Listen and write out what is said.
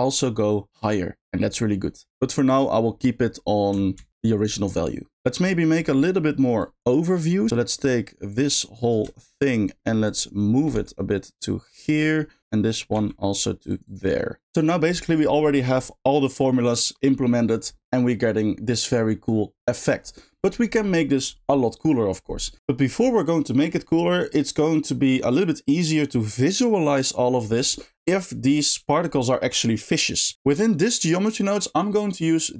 also go higher, and that's really good. But for now, I will keep it on the original value. Let's maybe make a little bit more overview. So let's take this whole thing and let's move it a bit to here, and this one also to there. So now basically we already have all the formulas implemented and we're getting this very cool effect. But we can make this a lot cooler, of course. But before we're going to make it cooler, it's going to be a little bit easier to visualize all of this if these particles are actually fishes. Within this geometry nodes, I'm going to use